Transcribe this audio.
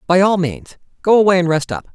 By all means, go away and rest up.